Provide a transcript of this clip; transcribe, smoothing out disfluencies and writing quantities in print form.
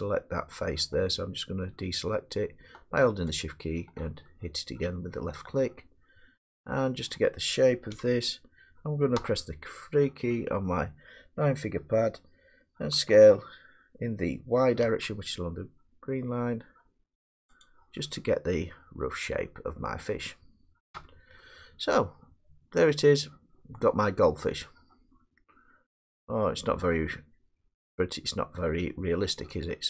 select that face there, so I'm just going to deselect it by holding the shift key and hit it again with the left click. And just to get the shape of this, I'm going to press the 3 key on my 9-figure pad and scale in the Y direction, which is along the green line, just to get the rough shape of my fish. So there it is, got my goldfish. Oh, it's not very realistic, is it? So